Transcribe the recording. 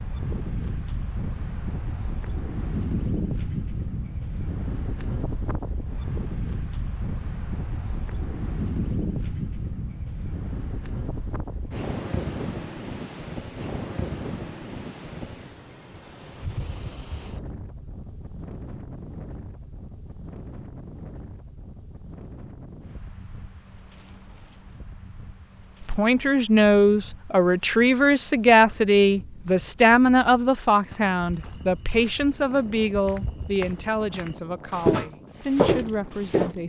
Pointers knows a retriever's sagacity, the stamina of the foxhound, the patience of a beagle, the intelligence of a collie. Should represent a